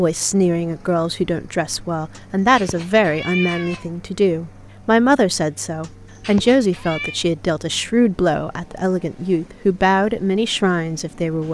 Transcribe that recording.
always sneering at girls who don't dress well, and that is a very unmanly thing to do. My mother said so, and Josie felt that she had dealt a shrewd blow at the elegant youth who bowed at many shrines if they were